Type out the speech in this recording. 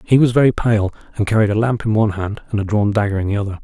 He was very pale and carried a lamp in one hand and a drawn dagger in the other.